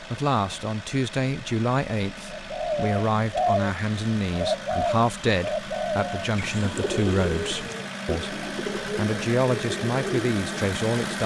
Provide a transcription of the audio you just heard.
At last, on Tuesday, July 8th, we arrived on our hands and knees and half dead at the junction of the two roads. And a geologist might with ease trace all its